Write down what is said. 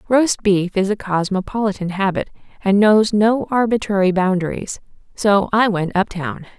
Roast beef is a cosmopolitan habit and knows no arbitrary boundaries, so I went uptown